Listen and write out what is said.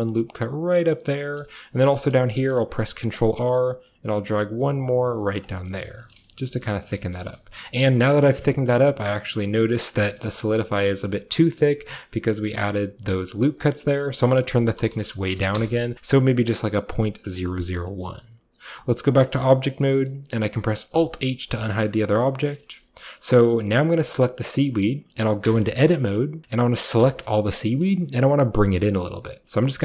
loop cut right up there. And then also down here, I'll press Control R and I'll drag one more right down there, just to kind of thicken that up. And now that I've thickened that up, I actually noticed that the Solidify is a bit too thick because we added those loop cuts there. So I'm going to turn the thickness way down again. So maybe just like a 0.001. Let's go back to object mode, and I can press Alt-H to unhide the other object. So now I'm going to select the seaweed, and I'll go into edit mode, and I want to select all the seaweed, and I want to bring it in a little bit. So I'm just